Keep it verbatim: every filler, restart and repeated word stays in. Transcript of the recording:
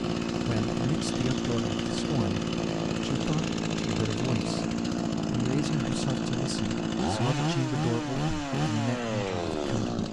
When, amidst the uproar of the storm, she thought she heard a voice, and raising herself to listen, saw the chamber door open and met Andrew with countenance.